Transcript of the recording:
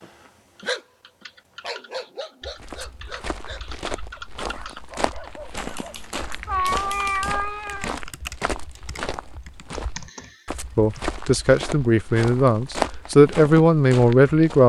Just catch them briefly in advance, so that everyone may more readily grasp